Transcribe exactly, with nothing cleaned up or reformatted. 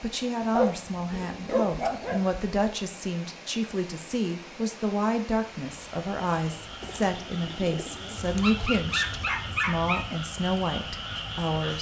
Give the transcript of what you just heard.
but she had on her small hat and coat, and what the Duchess seemed chiefly to see was the wide darkness of her eyes, set in a face suddenly pinched, small and snow white. Hours